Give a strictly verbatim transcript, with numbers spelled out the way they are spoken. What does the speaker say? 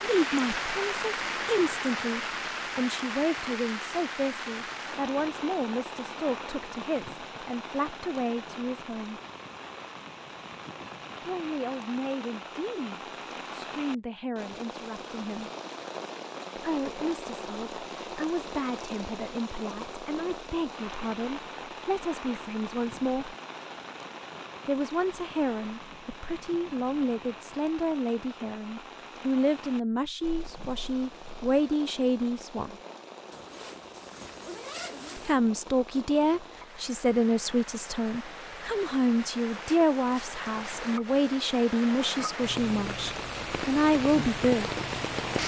Leave my princess instantly!" And she waved her wings so fiercely that once more Mister Stork took to his and flapped away to his home. "Lonely old maid indeed!" screamed the heron, interrupting him. "Oh, Mister Stork, I was bad-tempered and impolite, and I beg your pardon. Let us be friends once more." There was once a heron, a pretty, long-legged, slender lady heron, who lived in the mushy, squashy, wady, shady swamp. "Come, Storky dear," she said in her sweetest tone, "come home to your dear wife's house in the wady, shady, mushy, squashy marsh, and I will be good."